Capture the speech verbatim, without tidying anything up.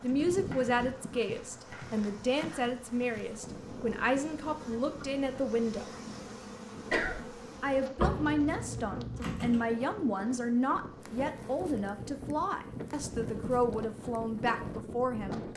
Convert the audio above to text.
The music was at its gayest, and the dance at its merriest, when Eisenkopf looked in at the window. I have built my nest on it, and my young ones are not yet old enough to fly. Lest that the crow would have flown back before him.